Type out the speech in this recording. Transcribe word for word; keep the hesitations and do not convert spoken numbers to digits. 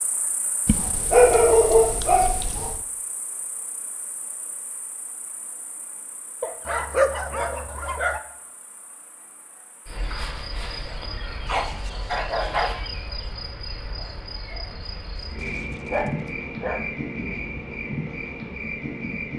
(no speech)